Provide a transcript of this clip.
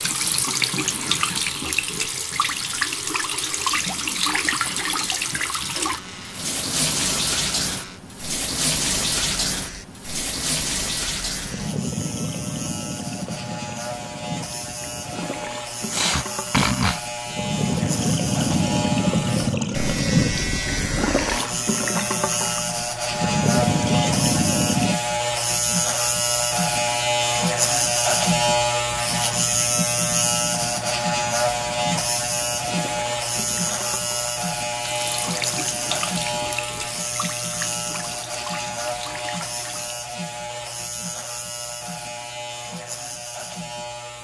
(no speech)